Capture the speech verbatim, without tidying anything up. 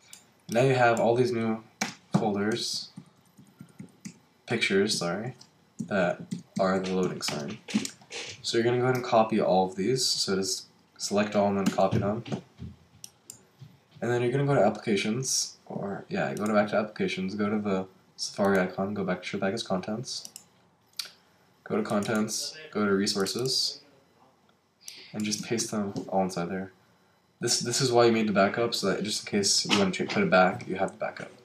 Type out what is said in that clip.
Now you have all these new folders, pictures, sorry, that are the loading sign. So you're going to go ahead and copy all of these. So just select all and then copy them. And then you're going to go to Applications, or yeah, go to back to Applications, go to the Safari icon, go back to Show Back as Contents, go to Contents, go to Resources, and just paste them all inside there. This this is why you made the backup, so that just in case you want to put it back, you have the backup.